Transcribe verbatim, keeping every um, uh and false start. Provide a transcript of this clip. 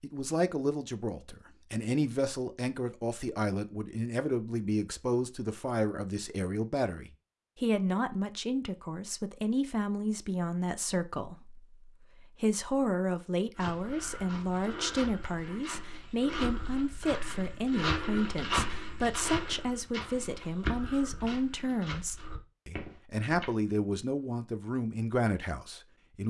It was like a little Gibraltar, and any vessel anchored off the islet would inevitably be exposed to the fire of this aerial battery. He had not much intercourse with any families beyond that circle. His horror of late hours and large dinner parties made him unfit for any acquaintance, but such as would visit him on his own terms. And happily there was no want of room in Granite House, in